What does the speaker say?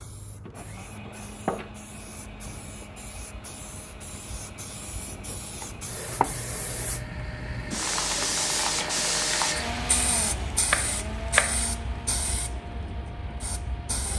(no speech)